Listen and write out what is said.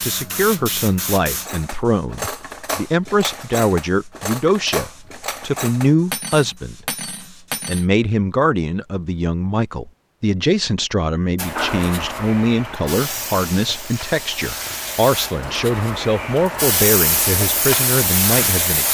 To secure her son's life and throne, the Empress Dowager Eudocia took a new husband and made him guardian of the young Michael. The adjacent strata may be changed only in color, hardness, and texture. Arslan showed himself more forbearing to his prisoner than might have been